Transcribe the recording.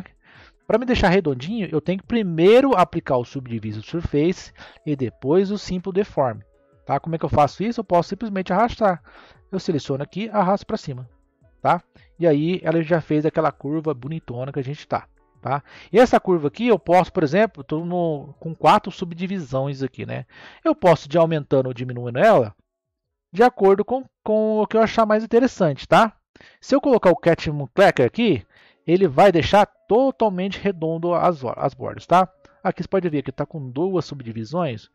Para me deixar redondinho, eu tenho que primeiro aplicar o Subdivisa Surface e depois o Simple Deform. Tá? Como é que eu faço isso? Eu posso simplesmente arrastar. Eu seleciono aqui, arrasto para cima. Tá? E aí ela já fez aquela curva bonitona que a gente está. Tá? E essa curva aqui eu posso, por exemplo, estou com 4 subdivisões aqui, né? Eu posso ir aumentando ou diminuindo ela de acordo com o que eu achar mais interessante, tá? Se eu colocar o Cat Clicker aqui, ele vai deixar totalmente redondo as bordas, tá? Aqui você pode ver que está com 2 subdivisões.